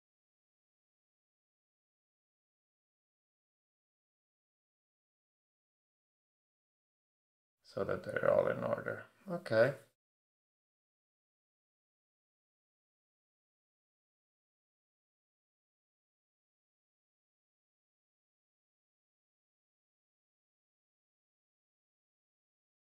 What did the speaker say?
so that they're all in order. Okay.